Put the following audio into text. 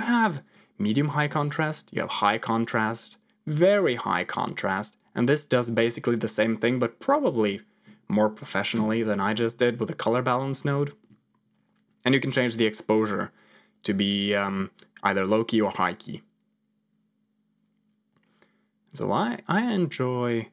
have medium-high contrast, you have high contrast, very high contrast, and this does basically the same thing, but probably more professionally than I just did with the color balance node. And you can change the exposure to be either low key or high key. So I enjoy